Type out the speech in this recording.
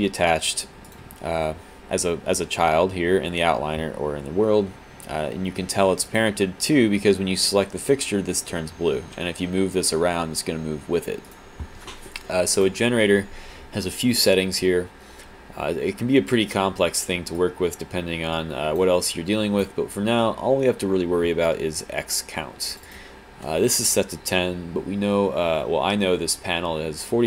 attached as a child here in the outliner or in the world, and you can tell it's parented too because when you select the fixture, this turns blue, and if you move this around, it's going to move with it. So a generator has a few settings here. It can be a pretty complex thing to work with depending on what else you're dealing with, but for now all we have to really worry about is X count. This is set to 10, but we know, well, I know this panel has 40